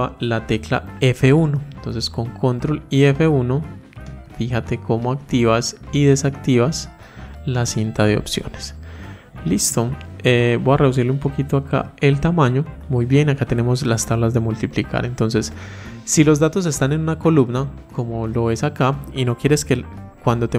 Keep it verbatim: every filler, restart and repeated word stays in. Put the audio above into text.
la tecla F uno. Entonces con control y F uno, fíjate cómo activas y desactivas la cinta de opciones. Listo. Eh, voy a reducirle un poquito acá el tamaño. Muy bien, acá tenemos las tablas de multiplicar. Entonces, si los datos están en una columna, como lo es acá, y no quieres que cuando te